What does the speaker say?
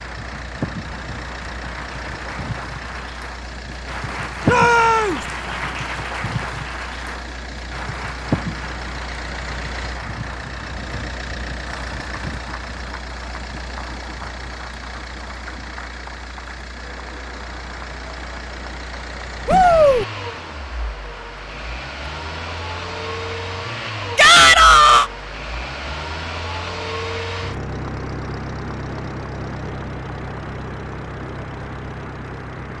(no speech)